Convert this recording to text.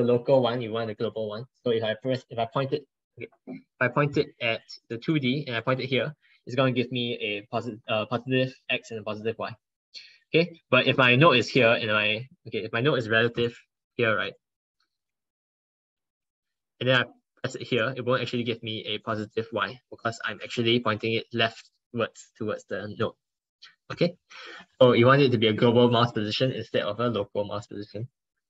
the local one, you want the global one. So if I point it at the 2D and I point it here, it's going to give me a positive X and a positive Y. Okay, but if my node is here and if my node is relative here, right? And then I press it here, it won't actually give me a positive Y because I'm actually pointing it leftwards towards the node. Okay, so you want it to be a global mouse position instead of a local mouse position.